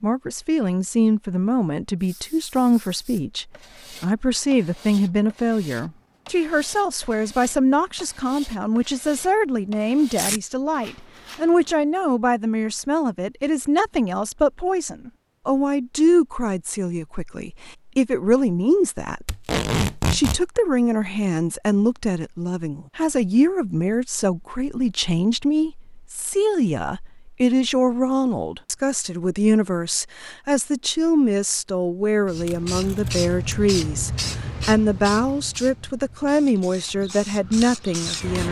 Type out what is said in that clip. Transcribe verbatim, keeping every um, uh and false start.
Margaret's feelings seemed for the moment to be too strong for speech. I perceived the thing had been a failure. She herself swears by some noxious compound which is absurdly named Daddy's Delight, and which I know by the mere smell of it, it is nothing else but poison. Oh, I do, cried Celia quickly, if it really means that. She took the ring in her hands and looked at it lovingly. Has a year of marriage so greatly changed me? Celia, it is your Ronald. Disgusted with the universe, as the chill mist stole warily among the bare trees, and the boughs dripped with a clammy moisture that had nothing of the